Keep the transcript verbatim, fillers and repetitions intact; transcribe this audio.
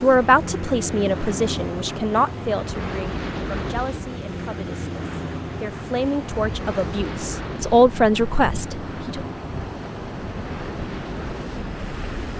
You are about to place me in a position which cannot fail to bring from jealousy and covetousness their flaming torch of abuse. It's old friend's request.